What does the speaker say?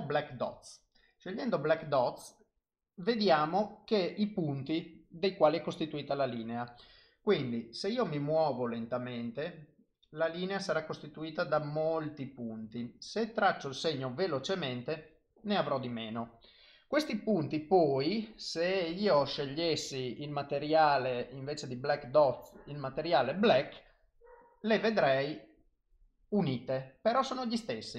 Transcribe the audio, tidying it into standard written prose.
black dots. Scegliendo black dots vediamo che i punti dei quali è costituita la linea. Quindi se io mi muovo lentamente, la linea sarà costituita da molti punti. Se traccio il segno velocemente, ne avrò di meno. Questi punti poi, se io scegliessi il materiale invece di black dots, il materiale black, le vedrei unite, però sono gli stessi.